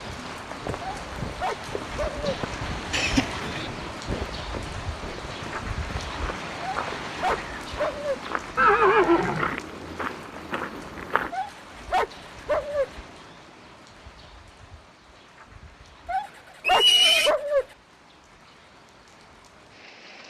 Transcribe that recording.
(no speech)